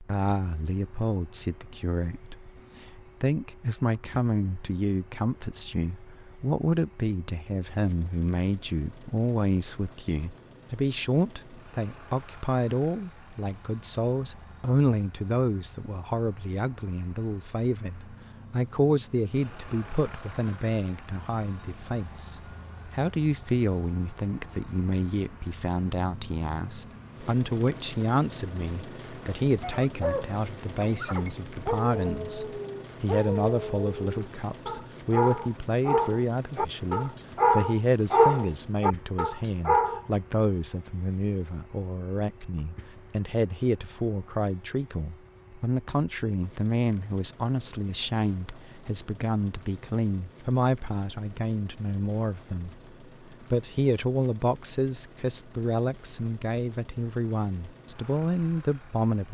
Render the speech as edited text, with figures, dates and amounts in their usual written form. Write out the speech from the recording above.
Ah, Leopold, said the curate, think if my coming to you comforts you, what would it be to have him who made you always with you? To be short, they occupied all, like good souls, only to those that were horribly ugly and ill-favoured. I caused their head to be put within a bag to hide their face. How do you feel when you think that you may yet be found out, he asked. Unto which he answered me that he had taken it out of the basins of the pardons. He had another full of little cups, wherewith he played very artificially, for he had his fingers made to his hand, like those of Minerva or Arachne, and had heretofore cried treacle. On the contrary, the man who is honestly ashamed has begun to be clean. For my part, I gained no more of them. But he at all the boxes kissed the relics and gave at every one. Stable and abominable.